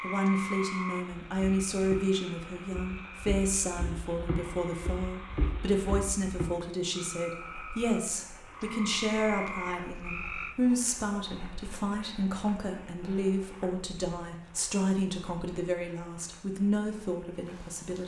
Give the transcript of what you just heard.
For one fleeting moment I only saw a vision of her young, fair son falling before the foe, but her voice never faltered as she said, "Yes, we can share our pride in them. Who's Spartan to fight and conquer and live or to die, striving to conquer to the very last, with no thought of any possibility?"